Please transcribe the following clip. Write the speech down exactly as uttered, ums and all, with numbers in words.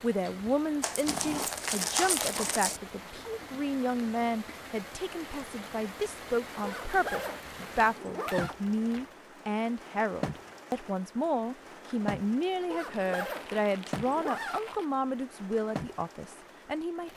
With a woman's instinct, I jumped at the fact that the pea-green young man had taken passage by this boat on purpose to baffle both me and Harold. Yet once more, he might merely have heard that I had drawn up Uncle Marmaduke's will at the office, and he might